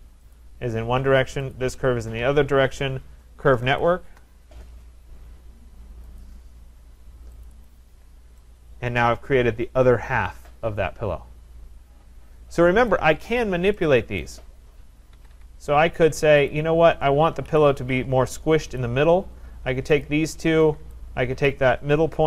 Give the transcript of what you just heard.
is in one direction, this curve is in the other direction. Curve network. And now I've created the other half of that pillow. So remember, I can manipulate these. So I could say, you know what, I want the pillow to be more squished in the middle. I could take these two, I could take that middle point